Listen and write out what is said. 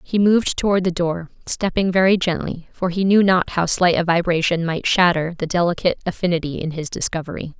He moved toward the door, stepping very gently, for he knew not how slight a vibration might shatter the delicate affinity in his discovery.